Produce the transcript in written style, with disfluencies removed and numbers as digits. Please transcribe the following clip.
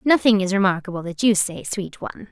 Nothing is remarkable that you say, sweet one.